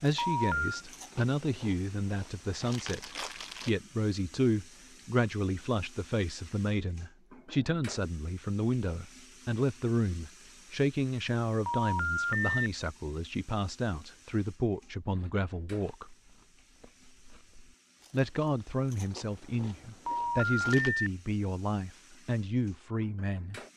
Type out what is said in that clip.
As she gazed, another hue than that of the sunset, yet rosy too, gradually flushed the face of the maiden. She turned suddenly from the window and left the room, shaking a shower of diamonds from the honeysuckle as she passed out through the porch upon the gravel walk. Let God throne himself in you, that his liberty be your life, and you free men.